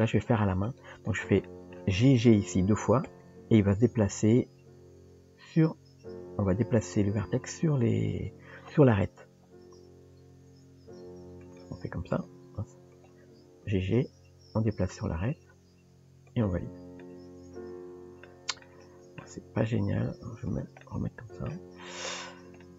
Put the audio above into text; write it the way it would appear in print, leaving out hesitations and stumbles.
Là, je vais faire à la main. Donc, je fais GG ici 2 fois et il va se déplacer sur. On va déplacer le vertex sur l'arête. On fait comme ça. GG, on déplace sur l'arête et on valide. C'est pas génial. Je vais remettre comme ça.